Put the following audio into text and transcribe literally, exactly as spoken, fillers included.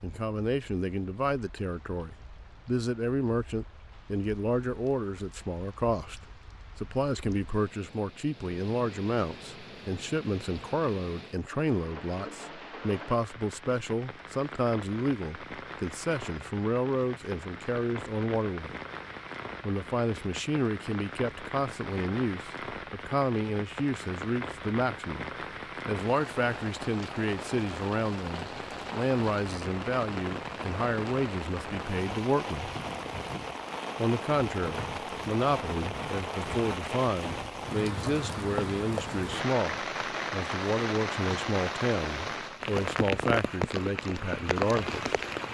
In combination, they can divide the territory, visit every merchant, and get larger orders at smaller cost. Supplies can be purchased more cheaply in large amounts, and shipments in carload and trainload lots make possible special, sometimes illegal, concessions from railroads and from carriers on waterway. When the finest machinery can be kept constantly in use, economy in its use has reached the maximum. As large factories tend to create cities around them, land rises in value and higher wages must be paid to workmen. On the contrary, monopoly, as before defined, may exist where the industry is small, as the waterworks in a small town, or a small factory for making patented articles.